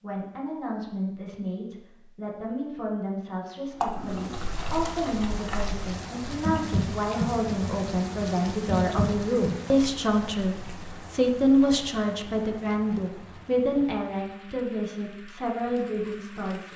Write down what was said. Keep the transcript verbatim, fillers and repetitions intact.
When an announcement is made, let them inform themselves respectfully of the name of the person and announce it while holding open for them the door of a room. At this juncture Satan was charged by the Grand Duke with an errand to visit several breeding stalls